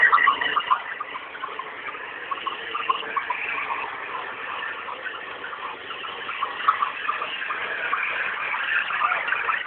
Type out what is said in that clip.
(no speech)